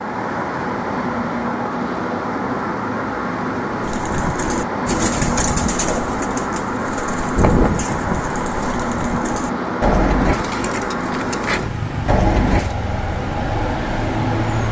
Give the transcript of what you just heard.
(no speech)